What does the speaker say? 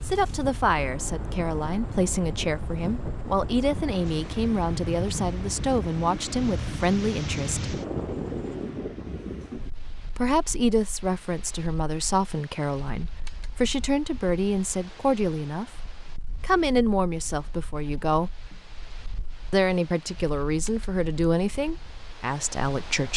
"Sit up to the fire," said Caroline, placing a chair for him, while Edith and Amy came round to the other side of the stove and watched him with friendly interest. Perhaps Edith's reference to her mother softened Caroline, for she turned to Bertie and said cordially enough, "Come in and warm yourself before you go." "Is there any particular reason for her to do anything?" asked Alec Churchill.